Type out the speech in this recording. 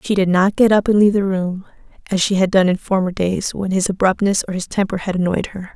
He did not get up and leave the room, as she had done in former days when his abruptness or his temper had annoyed her.